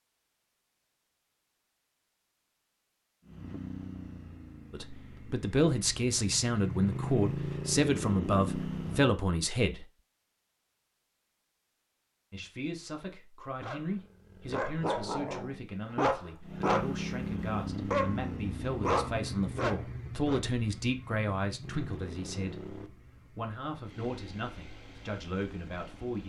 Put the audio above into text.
But the bell had scarcely sounded when the cord, severed from above, fell upon his head. "Nesh fears, Suffolk?" cried Henry. His appearance was so terrific and unearthly that they all shrank aghast, and Mattby fell with his face on the floor. Tall Attorney's deep grey eyes twinkled as he said, "1/2 of naught is nothing, Judge Logan about 4 years